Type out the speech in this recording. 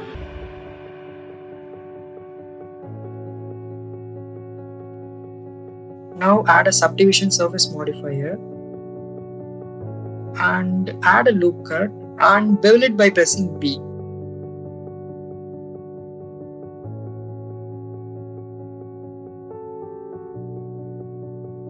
Now add a subdivision surface modifier and add a loop cut and bevel it by pressing B.